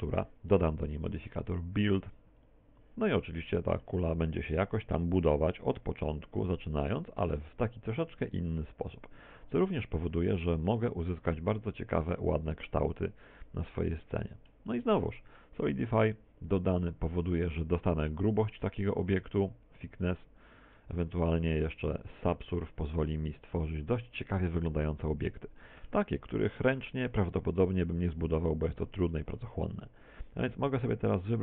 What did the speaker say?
która dodam do niej modyfikator build. No i oczywiście ta kula będzie się jakoś tam budować od początku, zaczynając, ale w taki troszeczkę inny sposób. Co również powoduje, że mogę uzyskać bardzo ciekawe, ładne kształty na swojej scenie. No i znowuż, Solidify dodany powoduje, że dostanę grubość takiego obiektu, thickness, ewentualnie jeszcze Subsurf pozwoli mi stworzyć dość ciekawie wyglądające obiekty. Takie, których ręcznie prawdopodobnie bym nie zbudował, bo jest to trudne i pracochłonne. A więc mogę sobie teraz wybrać